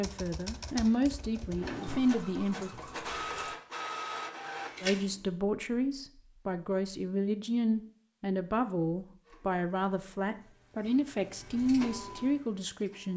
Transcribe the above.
further, and most deeply offended the Emperor's outrageous debaucheries, by gross irreligion, and above all, by a rather flat but in effect stingingly satirical description